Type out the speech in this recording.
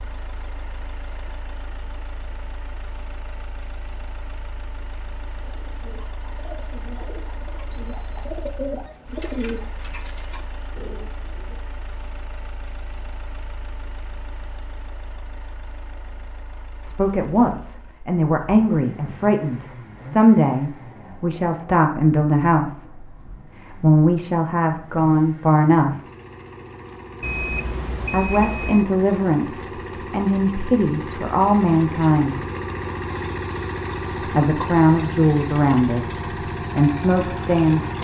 Spoke at once, and they were angry and frightened. "Someday we shall stop and build a house, when we shall have gone far enough. I've wept in deliverance and in pity for all mankind, as a crown of jewels around us, and smoke stands